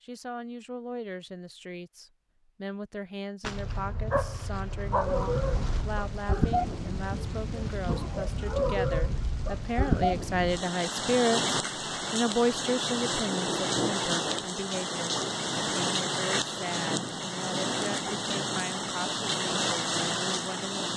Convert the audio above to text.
She saw unusual loiterers in the streets. Men with their hands in their pockets, sauntering along, loud laughing, and loud-spoken girls clustered together, apparently excited to high spirits, and a boisterous independence of temper and behavior. It made me very sad, and I had evidently taken my own cautious research and I knew what in the